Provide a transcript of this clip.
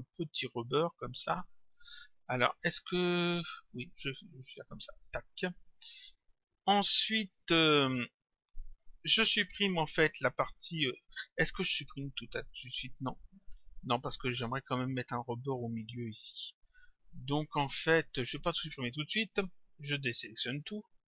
petit rebord comme ça. Alors, est-ce que... Oui, je vais faire comme ça. Tac. Ensuite, je supprime en fait la partie... Est-ce que je supprime tout de suite? Non. Non, parce que j'aimerais quand même mettre un rebord au milieu ici. Donc en fait, je ne vais pas tout supprimer tout de suite. Je désélectionne tout.